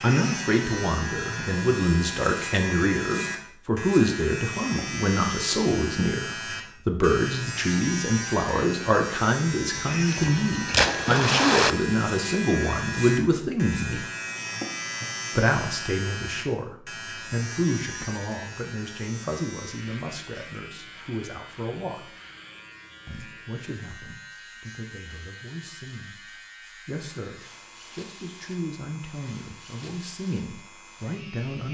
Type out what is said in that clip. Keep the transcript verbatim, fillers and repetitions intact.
I'm not afraid to wander in woodlands dark and drear, For who is there to harm me when not a soul is near? The birds, the trees, and flowers are kind as kind can be, I'm sure that not a single one would do a thing to me. But Alice stayed near the shore, and who should come along but Nurse Jane Fuzzy Wuzzy, the muskrat nurse, who was out for a walk. What should happen but that they heard a voice singing. Yes, sir, just as true as I'm telling you, a voice singing right down under